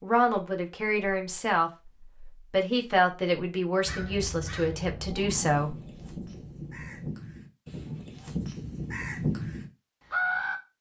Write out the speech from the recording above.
Ronald would have carried her himself, but he felt that it would be worse than useless to attempt to do so.